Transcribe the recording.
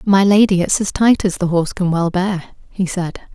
"My lady, it's as tight as the horse can well bear," he said.